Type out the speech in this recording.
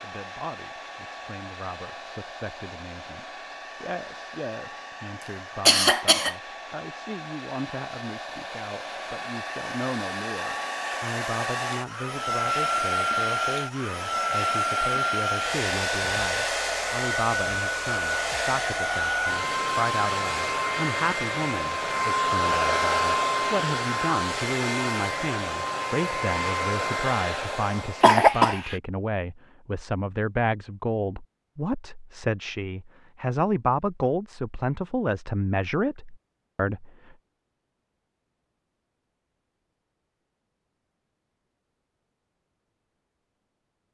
"A dead body!" exclaimed Robert, with affected amazement. "Yes, yes," answered Bob Mustafa. "I see you want to have me speak out, but you shall know no more." Ali Baba did not visit the robber's cave for a whole year, as he supposed the other two might be alive. Ali Baba and his son, shocked at this action, cried out aloud. "Unhappy woman!" exclaimed Ali Baba. "What have you done to ruin me and my family?" Great then was their surprise to find Cassim's body taken away, with some of their bags of gold. "What?" said she. "Has Ali Baba gold so plentiful as to measure it?"